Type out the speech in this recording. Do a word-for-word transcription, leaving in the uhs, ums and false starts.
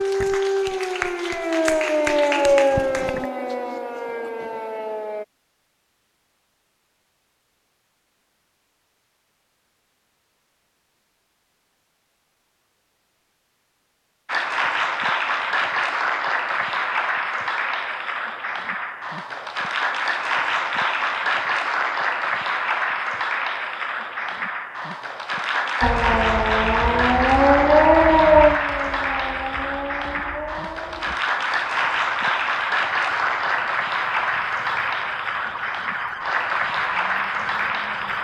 (no speech)